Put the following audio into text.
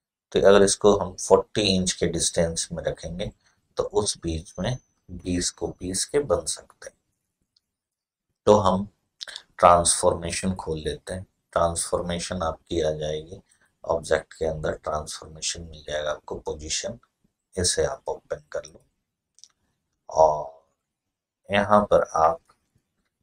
तो अगर इसको हम 40 इंच के डिस्टेंस में रखेंगे तो उस बीच में 20 को 20 के बन सकते हैं। तो हम ट्रांसफॉर्मेशन खोल लेते हैं। ट्रांसफॉर्मेशन आपकी आ जाएगी ऑब्जेक्ट के अंदर, ट्रांसफॉर्मेशन मिल जाएगा आपको पोजीशन, इसे आप ओपन कर लो और यहाँ पर आप